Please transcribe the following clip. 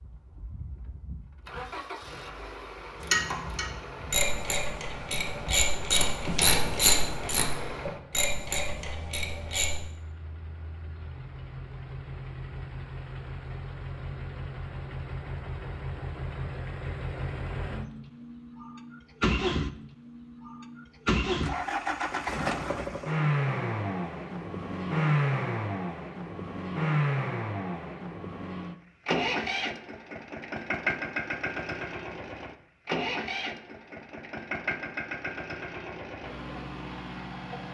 (no speech)